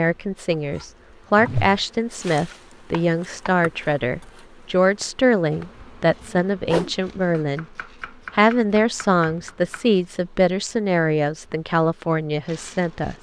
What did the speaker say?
American singers: Clark Ashton Smith, the young star treader, George Sterling, that son of ancient Merlin, have in their songs the seeds of better scenarios than California has sent us.